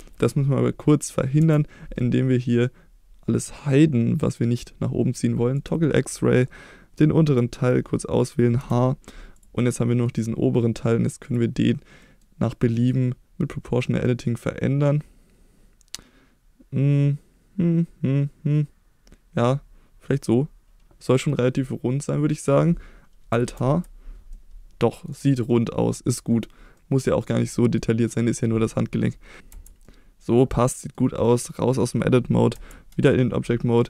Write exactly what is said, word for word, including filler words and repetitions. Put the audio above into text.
Das müssen wir aber kurz verhindern, indem wir hier alles hiden, was wir nicht nach oben ziehen wollen. Toggle X-Ray, den unteren Teil kurz auswählen, H. Und jetzt haben wir noch diesen oberen Teil und jetzt können wir den nach Belieben mit Proportional Editing verändern. Hm, hm, hm, hm. Ja, vielleicht so. Soll schon relativ rund sein, würde ich sagen. Alt-H. Doch, sieht rund aus, ist gut. Muss ja auch gar nicht so detailliert sein, ist ja nur das Handgelenk. So, passt, sieht gut aus. Raus aus dem Edit-Mode, wieder in den Object-Mode.